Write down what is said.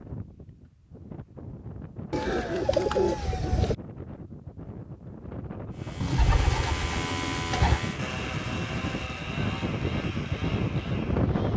(no speech)